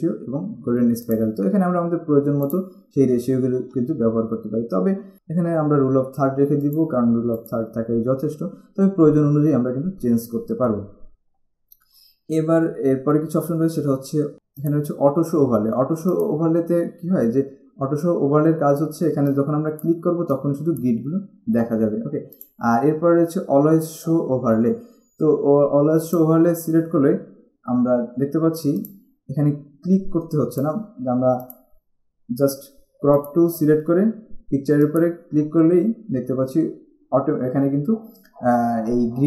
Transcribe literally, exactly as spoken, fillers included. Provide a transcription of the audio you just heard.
এবং golden spiral. তো এখানে আমরা আমাদের প্রয়োজন মতো সেই রেশিওগুলো কিন্তু ব্যবহার করতে পারি। তবে এখানে আমরা রুল অফ থার্ড রেখে দিব, কারণ রুল অফ থার্ড থাকাই যথেষ্ট। তবে প্রয়োজন অনুযায়ী আমরা কিন্তু চেঞ্জ করতে পারবো। এবার এরপরে কিছু অপশন রয়েছে, সেটা হচ্ছে এখানে হচ্ছে auto show overlay. Auto show ওভারলেতে কী হয় যে অটো শো ওভারলের কাজ হচ্ছে এখানে যখন আমরা ক্লিক করব তখন শুধু গিটগুলো দেখা যাবে। ওকে, আর এরপরে হচ্ছে অলওয়েজ শো ওভারলে। তো অলওয়েজ শো ওভারলে সিলেক্ট করলে আমরা দেখতে পাচ্ছি এখানে ক্লিক করতে হচ্ছে না, আমরা জাস্ট ক্রপ টু সিলেক্ট করে পিকচারের উপরে ক্লিক করলেই দেখতে পাচ্ছি অটো এখানে কিন্তু এই